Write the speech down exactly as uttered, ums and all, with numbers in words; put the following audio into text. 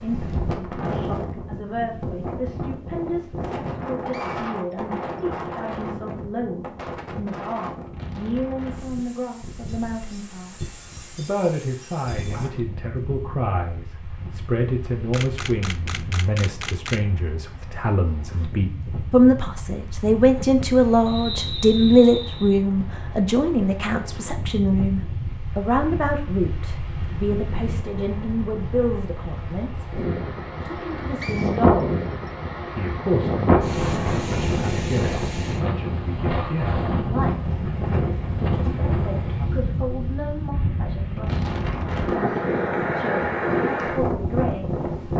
instantly shocked as of earthquake, the stupendous spectacle disappeared, and Dick found himself alone, in the dark, kneeling upon the grass of the mountain-side. The bird at his side emitted terrible cries, spread its enormous wings, and menaced the strangers with talons and beaks. From the passage they went into a large, dimly lit room adjoining the Count's reception-room. A roundabout route, via the postage and inward bills departments, took him to this room alone. He of course could not have guessed much of the beginning here. Why? Because he felt could hold no more pleasure for us. Sure, coldly grey,